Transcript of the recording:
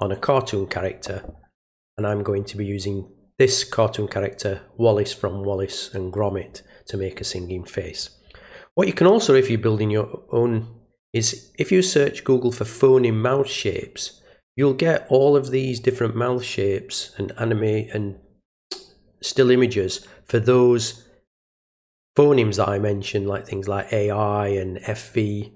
on a cartoon character, and I'm going to be using this cartoon character Wallace from Wallace and Gromit to make a singing face. What you can also, if you're building your own, is if you search Google for phony mouth shapes, you'll get all of these different mouth shapes and anime and still images for those phonemes that I mentioned, like things like AI and FV.